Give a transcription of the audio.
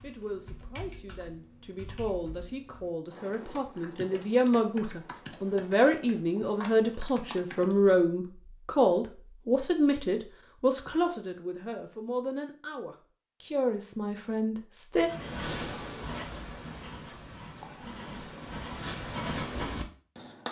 It will surprise you then to be told that he called at her apartment in the Via Margutta on the very evening of her departure from Rome; called, was admitted, was closeted with her for more than an hour. Curious, my friend. Still